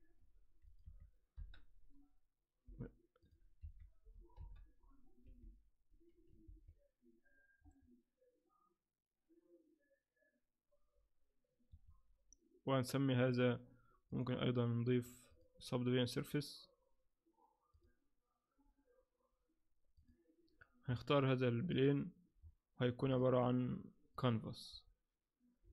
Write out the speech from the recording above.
وهنسمي هذا، ممكن ايضا نضيف subdivision surface. هنختار هذا البلين، هيكون عبارة عن canvas.